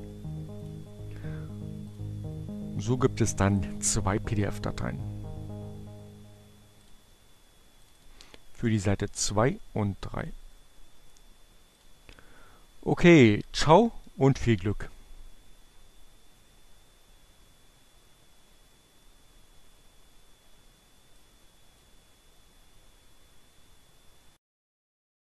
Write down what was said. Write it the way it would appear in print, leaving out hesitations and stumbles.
So gibt es dann 2 PDF-Dateien. Für die Seite 2 und 3. Okay, ciao und viel Glück.